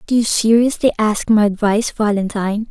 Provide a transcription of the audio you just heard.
Do you seriously ask my advice, Valentine?